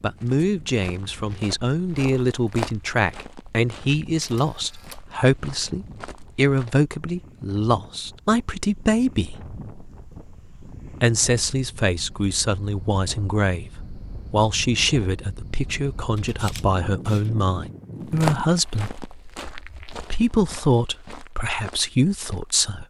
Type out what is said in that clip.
but move James from his own dear little beaten track, and he is lost, hopelessly, irrevocably lost. My pretty baby! And Cecily's face grew suddenly white and grave, while she shivered at the picture conjured up by her own mind. You're a husband. People thought, perhaps you thought so.